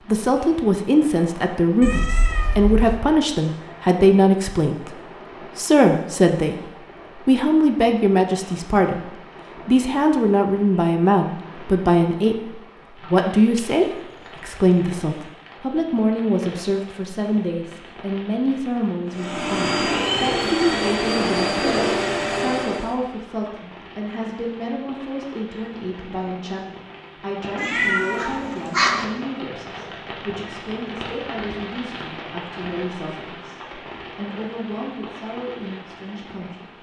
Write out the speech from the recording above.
The Sultan was incensed at their rudeness and would have punished them had they not explained. "Sir," said they, "we humbly beg your Majesty's pardon. These hands were not written by a man, but by an ape." "What do you say?" exclaimed the Sultan. Public mourning was observed for 7 days, and many ceremonies were performed. That secret ape is a great son of a powerful sultan, and has been metamorphosed into an ape by enchantment. I drank and wrote on the glass many verses, which explained the state I was reduced to after many sufferings, and overwhelmed with sorrow in a strange country.